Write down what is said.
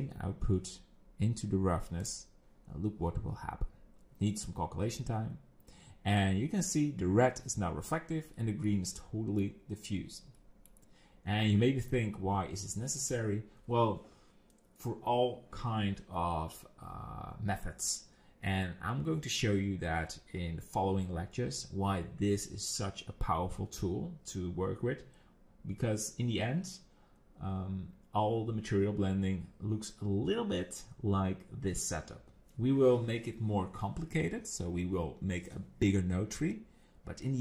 output into the roughness. Now look what will happen. Need some calculation time. And you can see the red is now reflective and the green is totally diffused. And you maybe think, why is this necessary? Well, for all kind of methods. And I'm going to show you that in the following lectures, why this is such a powerful tool to work with. Because in the end, all the material blending looks a little bit like this setup. We will make it more complicated, so we will make a bigger node tree, but in the